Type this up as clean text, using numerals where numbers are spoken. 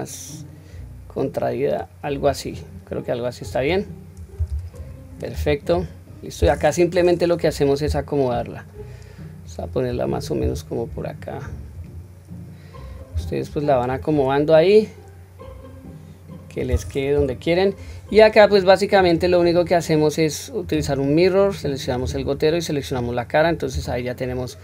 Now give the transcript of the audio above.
contraída, algo así, creo que algo así está bien. Perfecto, listo. Y acá simplemente lo que hacemos es acomodarla. Vamos a ponerla más o menos como por acá. Ustedes pues la van acomodando ahí, que les quede donde quieren. Y acá pues básicamente lo único que hacemos es utilizar un mirror, seleccionamos el gotero y seleccionamos la cara. Entonces ahí ya tenemos